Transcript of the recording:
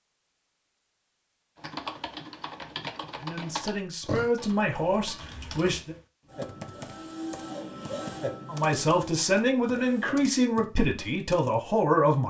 And then setting spurs to my horse, wish that myself descending with an increasing rapidity till the horror of